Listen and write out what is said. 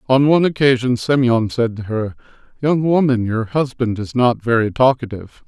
On one occasion, Semyon said to her, "Young woman, your husband is not very talkative."